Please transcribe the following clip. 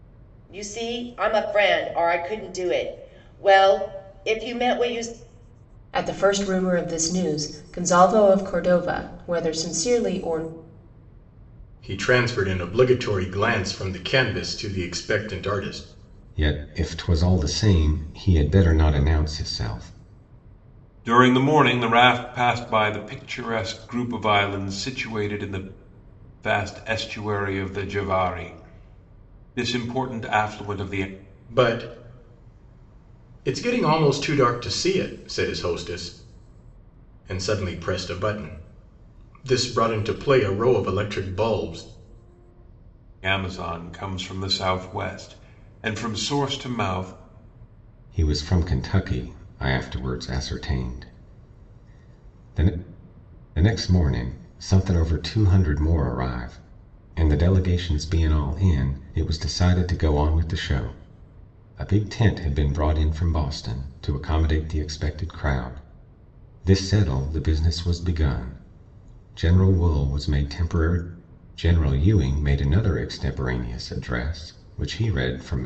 You see, I'm a friend, or I couldn't do it. Well, if you meant what you... At the first rumor of this news, Gonzalo of Cordova, whether sincerely or... He transferred an obligatory glance from the canvas to the expectant artist. Yet, if 'twas all the same, he had better not announce himself. During the morning, the raft passed by the picturesque group of islands situated in the vast estuary of the Javari, this important affluent of the... But it's getting almost too dark to see it, said his hostess, and suddenly pressed a button. This brought into play a row of electric bulbs. Amazon comes from the southwest, and from source to mouth... He was from Kentucky, I afterwards ascertained. The next morning, something over 200 more arrived, and the delegations being all in, it was decided to go on with the show. A big tent had been brought in from Boston to accommodate the expected crowd. This settled, the business was begun. General Wool was made temporary. General Ewing made another extemporaneous address, which he read from